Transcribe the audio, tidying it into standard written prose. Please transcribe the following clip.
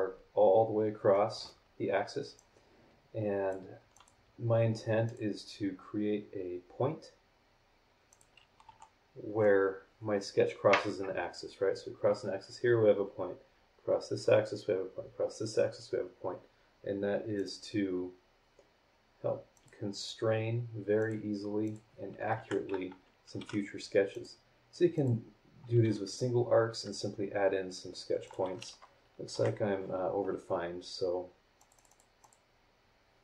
all the way across the axis. And my intent is to create a point where my sketch crosses an axis, right? So across an axis here we have a point. Across this axis we have a point. Across this axis we have a point. And that is to help constrain very easily and accurately some future sketches. So you can do these with single arcs and simply add in some sketch points. Looks like I'm over-defined, so